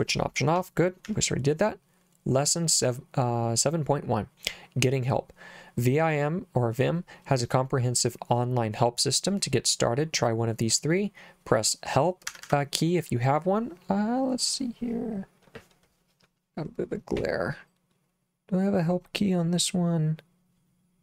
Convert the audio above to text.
Switch an option off. Good. We already did that. Lesson 7.1, getting help. VIM or VIM has a comprehensive online help system. To get started, try one of these 3. Press help key if you have one. Let's see here. Got a bit of a glare. Do I have a help key on this one?